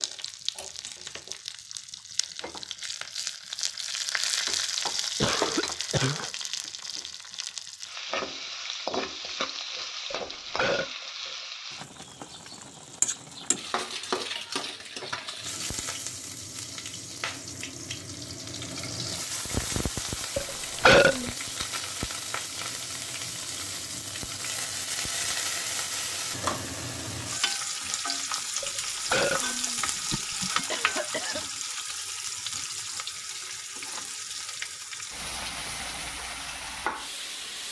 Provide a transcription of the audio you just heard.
(no speech)